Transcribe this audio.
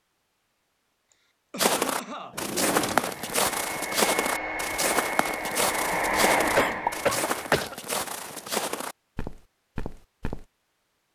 (no speech)